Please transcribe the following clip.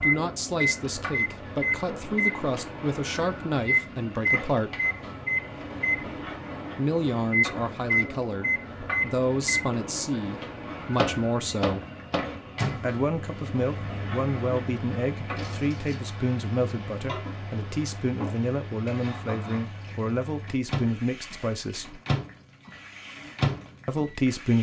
Do not slice this cake, but cut through the crust with a sharp knife and break apart. Mill yarns are highly colored. Those spun at sea, much more so. Add 1 cup of milk, 1 well-beaten egg, 3 tablespoons of melted butter, and a teaspoon of vanilla or lemon flavoring, or a level teaspoon of mixed spices. Level teaspoon